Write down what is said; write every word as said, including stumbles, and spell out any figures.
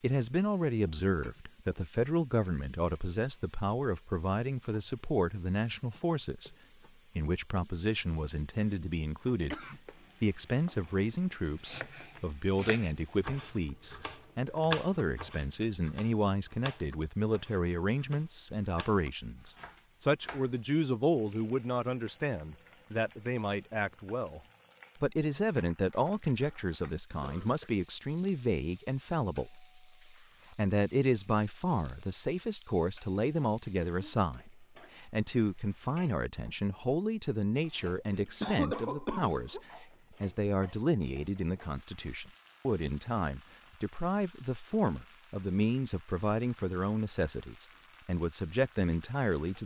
It has been already observed that the federal government ought to possess the power of providing for the support of the national forces, in which proposition was intended to be included the expense of raising troops, of building and equipping fleets, and all other expenses in any wise connected with military arrangements and operations. Such were the Jews of old who would not understand, that they might act well. But it is evident that all conjectures of this kind must be extremely vague and fallible, and that it is by far the safest course to lay them altogether aside, and to confine our attention wholly to the nature and extent of the powers as they are delineated in the Constitution. Would, in time, deprive the former of the means of providing for their own necessities, and would subject them entirely to